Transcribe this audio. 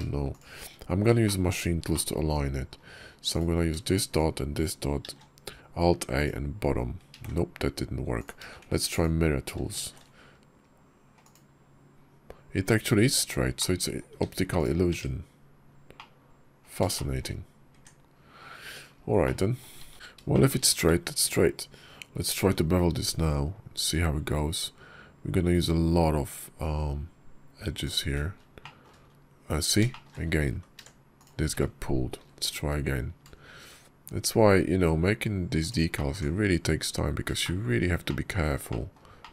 No, I'm going to use machine tools to align it. So I'm going to use this dot and this dot, Alt A and bottom. Nope, that didn't work. Let's try mirror tools. It actually is straight, so it's an optical illusion. Fascinating. Alright then. Well, if it's straight, it's straight. Let's try to bevel this now and see how it goes. We're gonna use a lot of edges here. See? Again, this got pulled. Let's try again. That's why, you know, making these decals, it really takes time because you really have to be careful